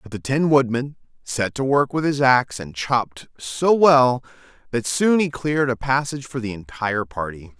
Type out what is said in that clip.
But the Tin Woodman set to work with his axe and chopped so well that soon he cleared a passage for the entire party.